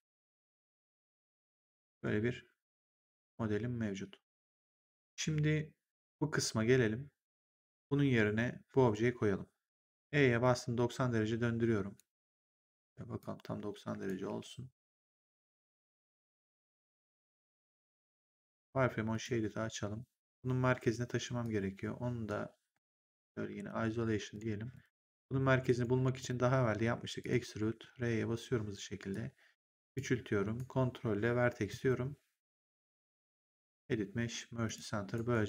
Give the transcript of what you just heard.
Böyle bir modelim mevcut. Şimdi bu kısma gelelim. Bunun yerine bu objeyi koyalım. E'ye bastım, 90 derece döndürüyorum. Bakalım tam 90 derece olsun. Wireframe on Shaded'i açalım. Bunun merkezine taşımam gerekiyor. Onu da şöyle yine Isolation diyelim. Bunun merkezini bulmak için daha evvel de yapmıştık. Extrude, R'ye basıyorum hızlı şekilde. Küçültüyorum. Ctrl ile Vertex diyorum. Edit Mesh, Merge to Center. Böylece